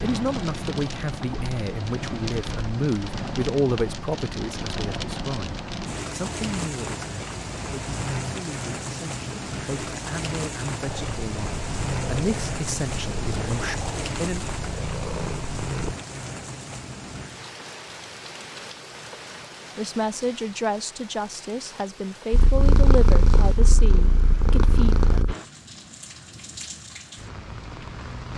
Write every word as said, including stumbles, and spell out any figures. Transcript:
It is not enough that we have the air in which we live and move with all of its properties as we have described. Something more is needed, which is absolutely essential to both animal and vegetable life, and this essential is motion. In an This message addressed to justice has been faithfully delivered by the sea. It can feed